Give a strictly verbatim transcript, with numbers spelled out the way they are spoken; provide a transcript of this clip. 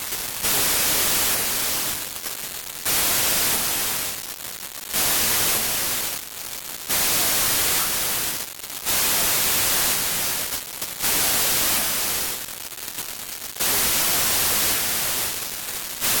(no speech)